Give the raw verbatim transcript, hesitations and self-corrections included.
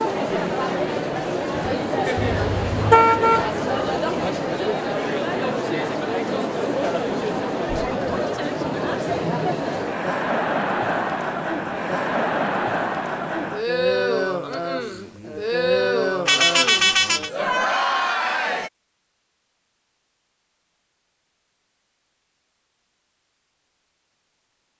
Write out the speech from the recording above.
(no speech)